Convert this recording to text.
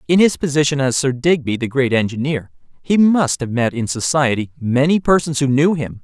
In his position as Sir Digby the great engineer, he must have met in society many persons who knew him,